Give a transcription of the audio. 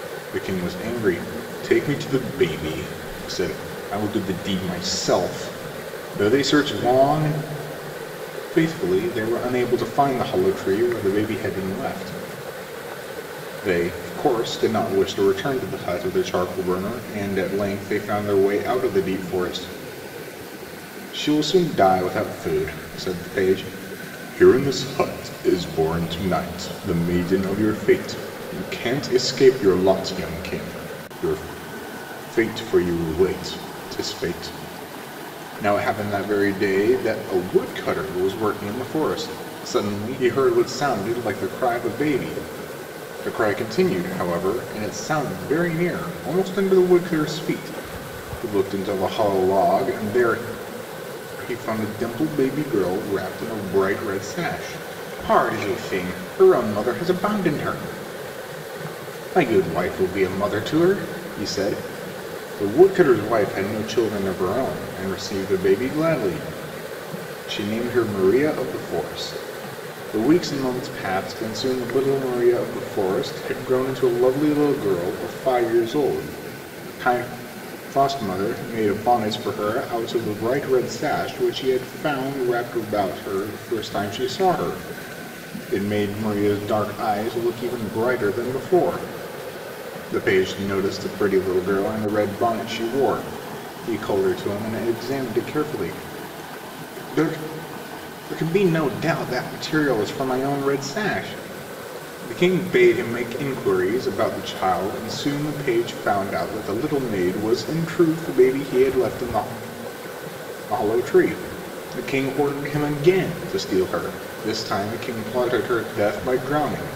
The king was angry. "Take me to the baby," he said. "I will do the deed myself." Though they searched long and faithfully, they were unable to find the hollow tree where the baby had been left. They, of course, did not wish to return to the hut of the charcoal burner, and at length they found their way out of the deep forest. "She will soon die without food," said the page. "Here in this hut is born tonight the maiden of your fate. You can't escape your lot, young king. Your fate for you will wait. 'Tis fate." Now it happened that very day that a woodcutter was working in the forest. Suddenly he heard what sounded like the cry of a baby. The cry continued, however, and it sounded very near, almost under the woodcutter's feet. He looked into the hollow log, and there he found a dimpled baby girl wrapped in a bright red sash. "Hard as you think, her own mother has abandoned her. My good wife will be a mother to her," he said. The woodcutter's wife had no children of her own, and received the baby gladly. She named her Maria of the Forest. The weeks and months passed, and soon the little Maria of the Forest had grown into a lovely little girl of 5 years old. The kind foster mother made a bonnet for her out of the bright red sash which she had found wrapped about her the first time she saw her. It made Maria's dark eyes look even brighter than before. The page noticed the pretty little girl and the red bonnet she wore. He called her to him and examined it carefully. There can be no doubt that material is from my own red sash." The king bade him make inquiries about the child, and soon the page found out that the little maid was in truth the baby he had left in the hollow tree. The king ordered him again to steal her. This time the king plotted her death by drowning